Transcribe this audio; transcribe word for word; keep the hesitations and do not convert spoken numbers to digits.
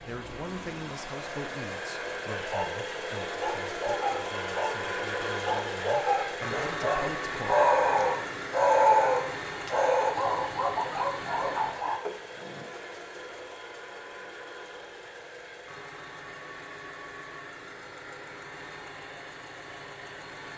There's one thing this houseboat needs, wrote Hetty, going from transport to the glorious sympathy of young Marianne, and that is a poet's pony.